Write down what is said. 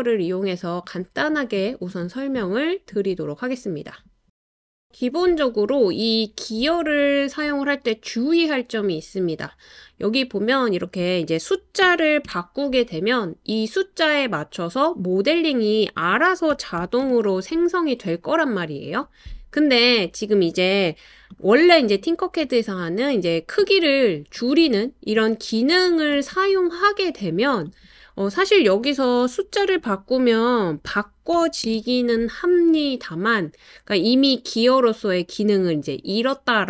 를 이용해서 간단하게 우선 설명을 드리도록 하겠습니다. 기본적으로 이 기어를 사용을 할 때 주의할 점이 있습니다. 여기 보면 이렇게 이제 숫자를 바꾸게 되면 이 숫자에 맞춰서 모델링이 알아서 자동으로 생성이 될 거란 말이에요. 근데 지금 이제 원래 이제 팅커캐드에서 하는 이제 크기를 줄이는 이런 기능을 사용하게 되면 사실 여기서 숫자를 바꾸면 바꿔지기는 합니다만, 그러니까 이미 기어로서의 기능을 이제 잃었다라고